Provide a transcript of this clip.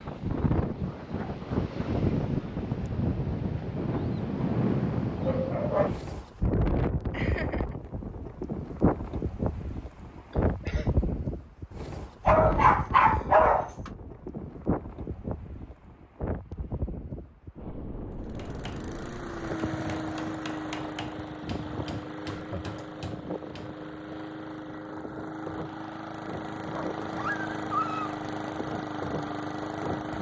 (no speech)